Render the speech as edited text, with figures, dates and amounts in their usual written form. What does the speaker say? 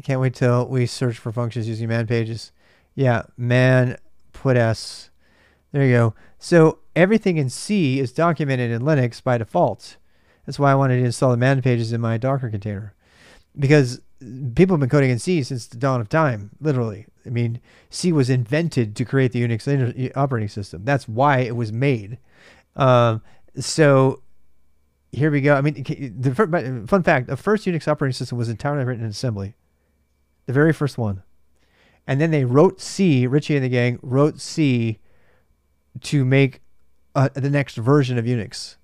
Can't wait till we search for functions using man pages. Yeah, man put s. There you go. So everything in C is documented in Linux by default. That's why I wanted to install the man pages in my Docker container. Because people have been coding in C since the dawn of time, literally. I mean, C was invented to create the Unix operating system. That's why it was made. So here we go. I mean, the fun fact, the first Unix operating system was entirely written in assembly. The very first one. And then they wrote C, Richie and the gang wrote C to make the next version of Unix.